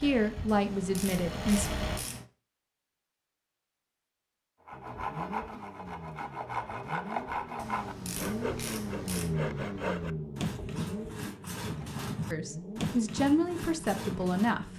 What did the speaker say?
Here, light was admitted. Was generally perceptible enough.